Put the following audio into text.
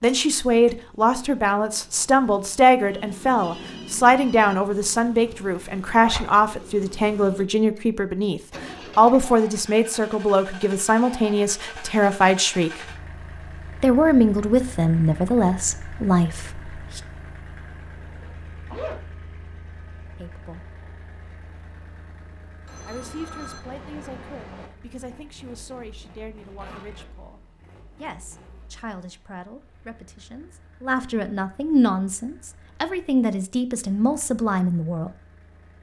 Then she swayed, lost her balance, stumbled, staggered, and fell, sliding down over the sun-baked roof and crashing off it through the tangle of Virginia creeper beneath, all before the dismayed circle below could give a simultaneous, terrified shriek. There were mingled with them, nevertheless, life. Capable. I received her as politely as I could, because I think she was sorry she dared me to walk a ridgepole. Yes. Childish prattle, repetitions, laughter at nothing, nonsense, everything that is deepest and most sublime in the world.